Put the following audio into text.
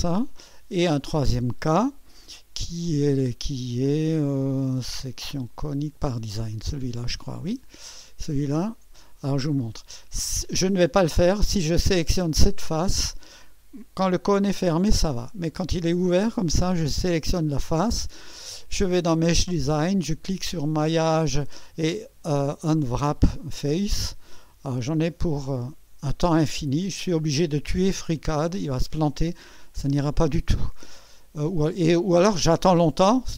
ça. Et un troisième cas qui est section conique par design. Celui-là, je crois, oui. Celui-là, alors je vous montre. Je ne vais pas le faire. Si je sélectionne cette face, quand le cône est fermé, ça va. Mais quand il est ouvert, comme ça, je sélectionne la face. Je vais dans Mesh Design, je clique sur Maillage et Unwrap Face. J'en ai pour un temps infini. Je suis obligé de tuer FreeCAD. Il va se planter. Ça n'ira pas du tout. Ou alors j'attends longtemps.